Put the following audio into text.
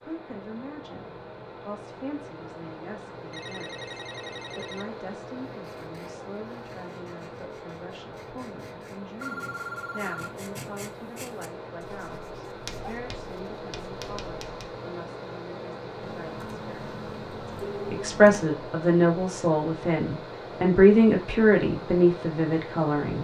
Who could have imagined, whilst fancy was laying us in advance, that my destined pilgrim was slowly traveling on foot from Russia, Poland, and Germany? Now, in the solitude of a life like ours, marriage seemed to come and follow unless the woman is the converted spirit, expressive of the noble soul within, and breathing of purity beneath the vivid coloring.